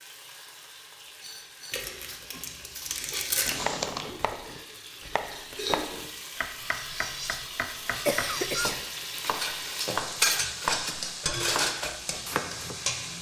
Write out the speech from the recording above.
(no speech)